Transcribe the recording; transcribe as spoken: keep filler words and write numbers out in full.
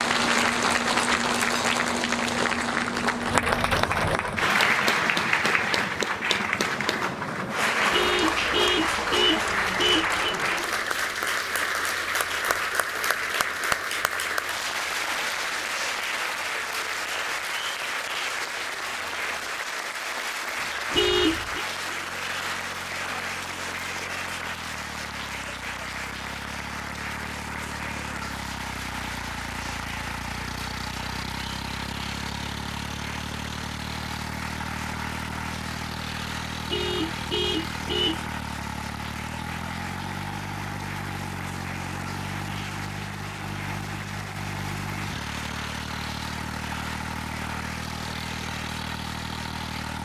(no speech)